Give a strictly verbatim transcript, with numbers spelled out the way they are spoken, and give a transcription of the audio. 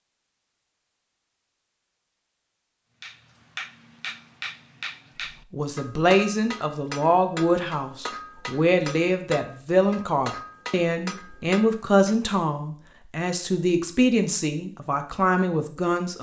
was the blazing of the logwood house where lived that villain Carter. In and with cousin Tom as to the expediency of our climbing with guns